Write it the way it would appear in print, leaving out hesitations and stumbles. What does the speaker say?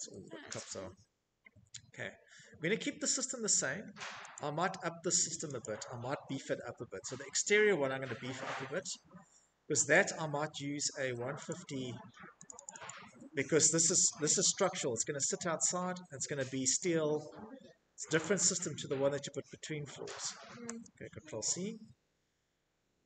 topsoil. Okay, I'm going to keep the system the same. I might up the system a bit. I might beef it up a bit. So the exterior one I'm going to beef up a bit. Because that I might use a 150, because this is structural. It's going to sit outside. It's going to be steel. It's a different system to the one that you put between floors. Okay, Control C.